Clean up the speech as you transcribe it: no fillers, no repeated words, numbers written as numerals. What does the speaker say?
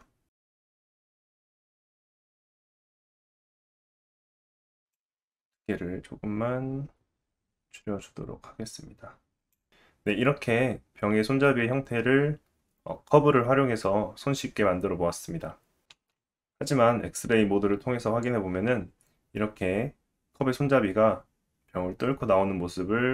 두께를 조금만 줄여주도록 하겠습니다. 네, 이렇게 병의 손잡이의 형태를 커브를 활용해서 손쉽게 만들어 보았습니다. 하지만 엑스레이 모드를 통해서 확인해 보면은 이렇게 컵의 손잡이가 병을 뚫고 나오는 모습을